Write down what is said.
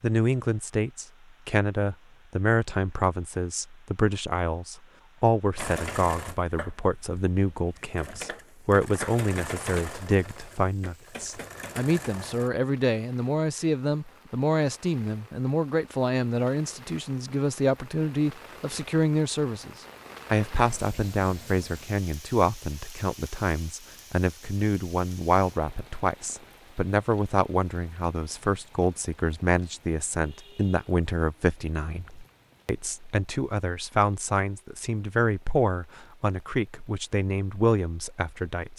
The New England states, Canada, the Maritime Provinces, the British Isles, all were set agog by the reports of the new gold camps, where it was only necessary to dig to find nuggets. I meet them, sir, every day, and the more I see of them, the more I esteem them, and the more grateful I am that our institutions give us the opportunity of securing their services. I have passed up and down Fraser Canyon too often to count the times, and have canoed one wild rapid twice, but never without wondering how those first gold seekers managed the ascent in that winter of '59. And 2 others found signs that seemed very poor on a creek which they named Williams after Dietz.